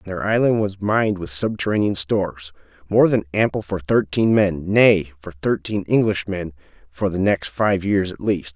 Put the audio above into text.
Their island was mined with subterranean stores, more than ample for 13 men, nay, for 13 Englishmen, for the next 5 years at least.